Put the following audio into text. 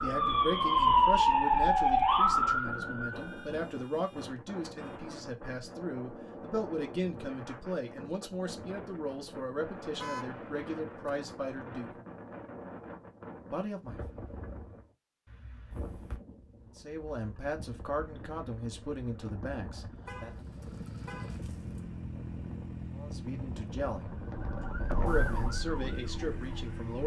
The act of breaking and crushing would naturally decrease the tremendous momentum, but after the rock was reduced and the pieces had passed through, the belt would again come into play, and once more speed up the rolls for a repetition of their regular prize-fighter duty. Body of my... Sable and pads of carton cotton he's putting into the bags. Once beaten to jelly. A number of men survey a strip reaching from lower